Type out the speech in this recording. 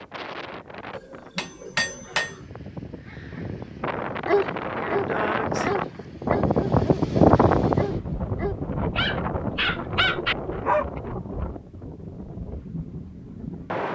Your dogs.